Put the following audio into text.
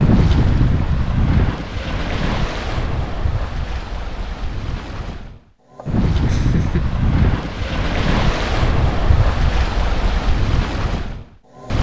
(no speech)